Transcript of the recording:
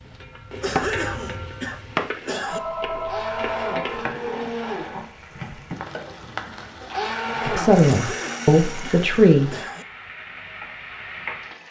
etc. The tree.